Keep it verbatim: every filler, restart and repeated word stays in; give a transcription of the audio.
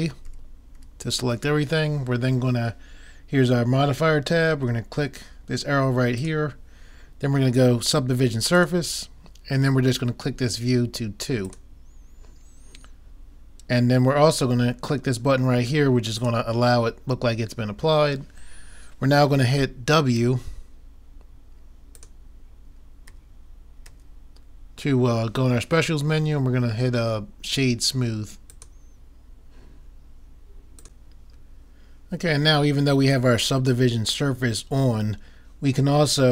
to select everything. We're then going to, here's our modifier tab. We're going to click this arrow right here. Then we're going to go subdivision surface, and then we're just going to click this view to two. And then we're also going to click this button right here, which is going to allow it look like it's been applied. We're now going to hit W to uh, go in our specials menu, and we're going to hit uh, shade smooth. Okay, and now even though we have our subdivision surface on, we can also